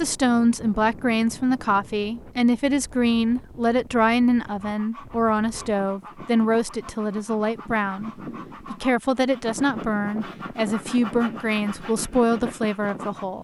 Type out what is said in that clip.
the stones and black grains from the coffee, and if it is green, let it dry in an oven or on a stove, then roast it till it is a light brown. Be careful that it does not burn, as a few burnt grains will spoil the flavor of the whole.